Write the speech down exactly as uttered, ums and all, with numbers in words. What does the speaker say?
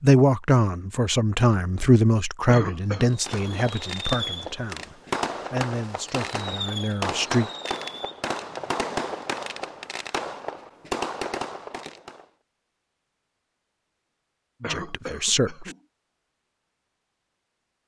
They walked on for some time through the most crowded and densely inhabited part of the town, and then striking down a narrow street. Object of their search.